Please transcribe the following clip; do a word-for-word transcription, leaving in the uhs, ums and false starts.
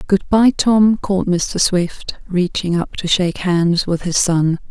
"Goodbye, Tom," called Mister Swift, reaching up to shake hands with his son.